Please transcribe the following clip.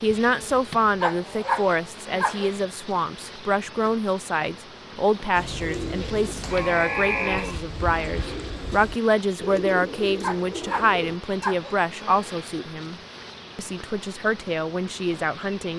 He is not so fond of the thick forests as he is of swamps, brush-grown hillsides, old pastures, and places where there are great masses of briars. Rocky ledges where there are caves in which to hide and plenty of brush also suit him. She twitches her tail when she is out hunting.